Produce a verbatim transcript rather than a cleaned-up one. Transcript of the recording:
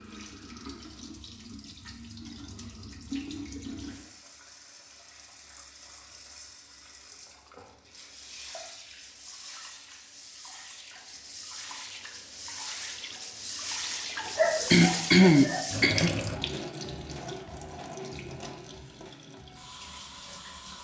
(no speech)